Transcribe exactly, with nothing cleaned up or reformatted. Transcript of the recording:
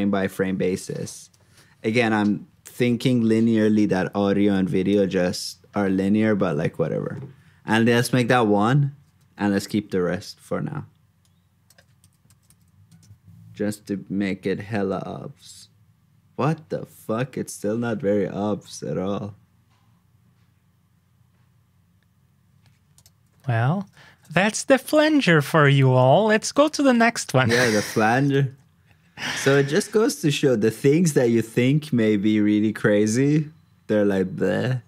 by frame basis. Again, I'm thinking linearly that audio and video just are linear, but like whatever. And let's make that one, and let's keep the rest for now. Just to make it hella obs. What the fuck? It's still not very obs at all. Well, that's the flanger for you all. Let's go to the next one. Yeah, the flanger. So it just goes to show the things that you think may be really crazy, they're like bleh.